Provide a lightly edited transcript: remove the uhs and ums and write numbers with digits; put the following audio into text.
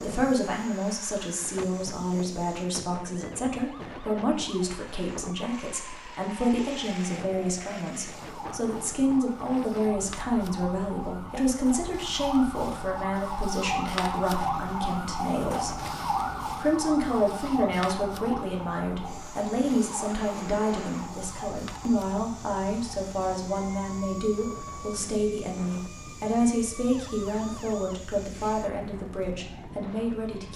The furs of animals such as seals, otters, badgers, foxes, etc. were much used for capes and jackets, and for the edgings of various garments, so that skins of all the various kinds were valuable. It was considered shameful for a man of position to have rough, unkempt nails. Crimson-colored fingernails were greatly admired, and ladies sometimes dyed them this color. Meanwhile, I, so far as one man may do, will stay the enemy. And as he spake, he ran forward toward the farther end of the bridge, and made ready to